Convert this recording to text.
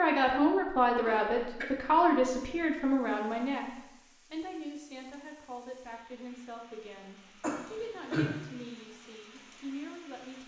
"I got home," replied the rabbit, "the collar disappeared from around my neck, and I knew Santa had called it back to himself again. He did not give it to me, you see. He merely let me